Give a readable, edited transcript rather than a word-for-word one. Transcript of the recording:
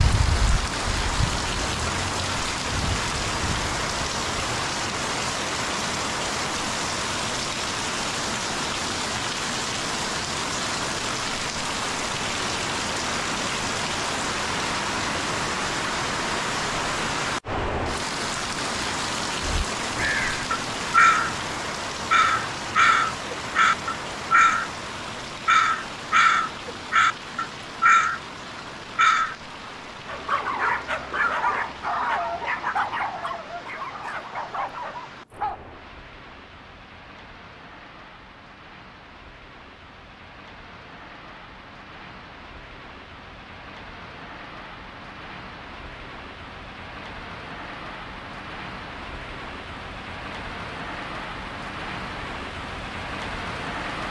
(no speech)